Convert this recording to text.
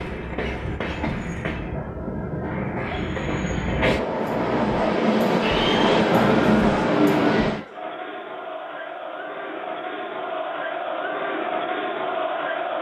(no speech)